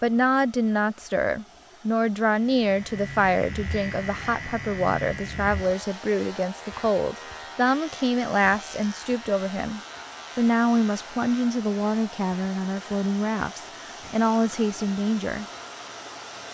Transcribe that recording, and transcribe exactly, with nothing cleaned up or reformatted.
But Nod did not stir, nor draw near to the fire to drink of the hot pepper water the travellers had brewed against the cold. Thumb came at last and stooped over him. "For now we must plunge into the water cavern on our floating rafts, in all its haste and danger."